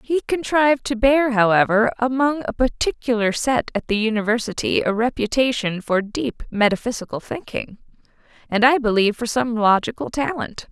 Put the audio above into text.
He contrived to bear, however, among a particular set at the university a reputation for deep metaphysical thinking, and I believe for some logical talent.